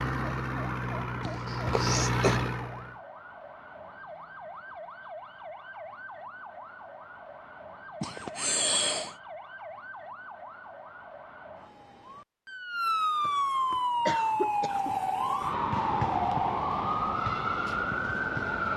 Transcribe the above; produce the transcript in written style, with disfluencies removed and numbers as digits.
(no speech)